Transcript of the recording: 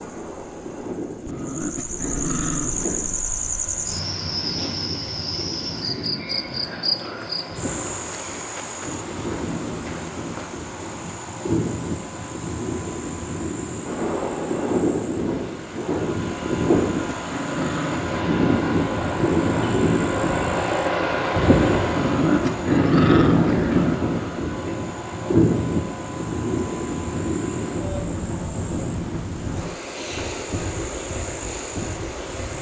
(no speech)